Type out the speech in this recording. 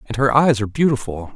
and her eyes are beautiful.